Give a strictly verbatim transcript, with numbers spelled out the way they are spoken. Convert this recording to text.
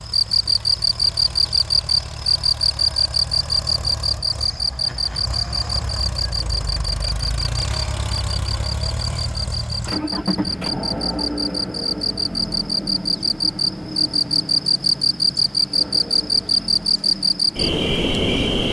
(no speech)